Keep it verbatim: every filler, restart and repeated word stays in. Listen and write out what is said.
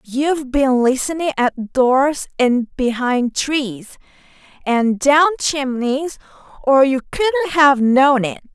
You've been listening at doors and behind trees and down chimneys, or you couldn't have known it.